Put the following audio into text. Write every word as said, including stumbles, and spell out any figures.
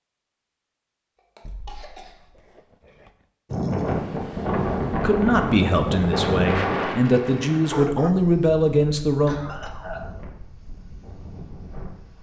could not be helped in this way, and that the Jews would only rebel against the Romans.